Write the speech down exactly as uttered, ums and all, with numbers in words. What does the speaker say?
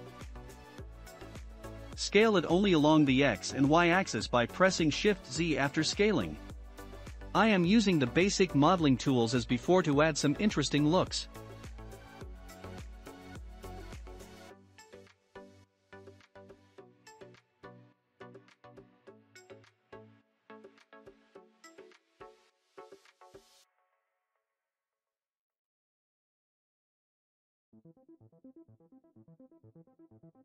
Scale it only along the X and Y axis by pressing Shift Z after scaling. I am using the basic modeling tools as before to add some interesting looks.